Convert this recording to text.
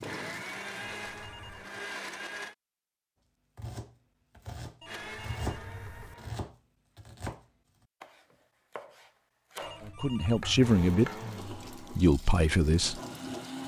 Couldn't help shivering a bit. You'll pay for this.